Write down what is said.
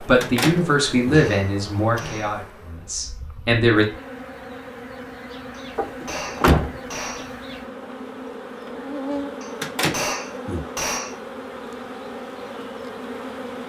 But the universe we live in is more chaotic than this. And there